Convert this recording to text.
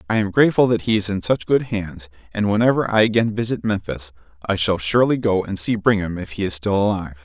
I am grateful that he is in such good hands, and whenever I again visit Memphis, I shall surely go and see Brigham if he is still alive.